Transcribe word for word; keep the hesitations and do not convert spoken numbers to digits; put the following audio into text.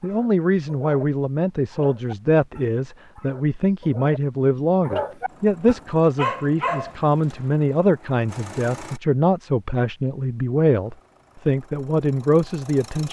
The only reason why we lament a soldier's death is that we think he might have lived longer. Yet this cause of grief is common to many other kinds of death which are not so passionately bewailed. Think that what engrosses the attention